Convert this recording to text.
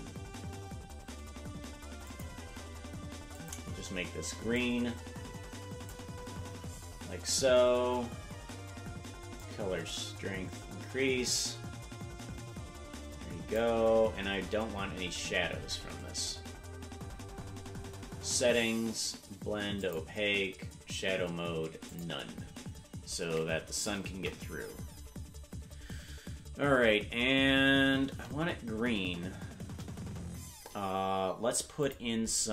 Just make this green, like so. Color strength increase. There you go. And I don't want any shadows from this. Settings, blend, opaque, shadow mode, none. So that the sun can get through. Alright, and I want it green. Let's put in some